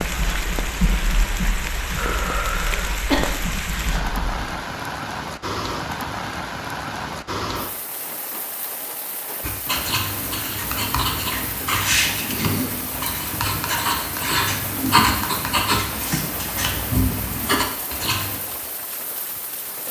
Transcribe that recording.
(no speech)